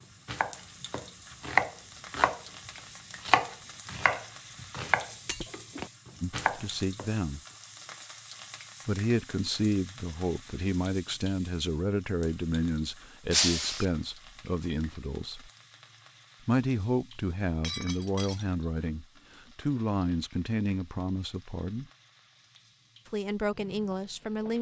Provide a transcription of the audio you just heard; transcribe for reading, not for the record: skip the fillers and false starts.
to seek them. But he had conceived the hope that he might extend his hereditary dominions at the expense of the infidels. Might he hope to have in the royal handwriting 2 lines containing a promise of pardon? In broken English from a